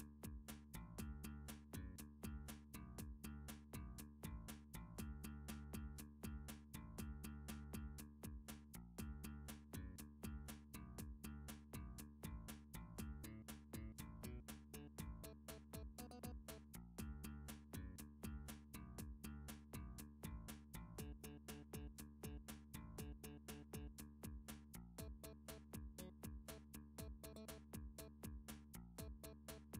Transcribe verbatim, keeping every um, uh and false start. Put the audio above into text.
(no speech)